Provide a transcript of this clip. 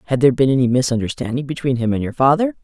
Had there been any misunderstanding between him and your father?